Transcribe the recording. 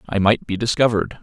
I might be discovered.